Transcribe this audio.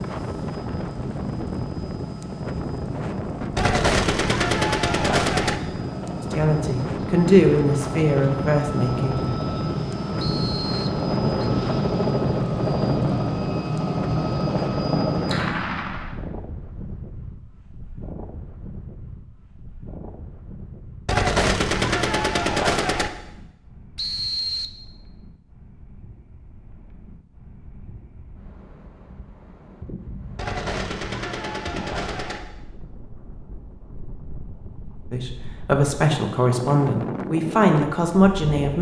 Christianity can do in the sphere of earth-making. Of a special correspondent, we find the cosmogony of